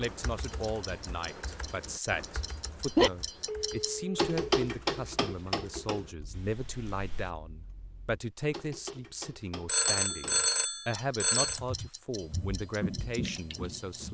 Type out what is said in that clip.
Slept not at all that night, but sat. Footnote. It seems to have been the custom among the soldiers never to lie down, but to take their sleep sitting or standing, a habit not hard to form when the gravitation was so slow.